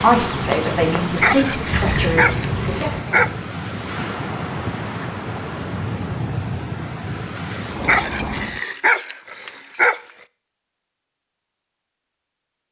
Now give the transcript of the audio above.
I can say that they mean deceit, treachery, forgetfulness.